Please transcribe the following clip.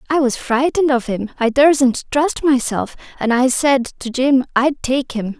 I was frightened of him. I dursn't trust myself, and I said to Jim I'd take him.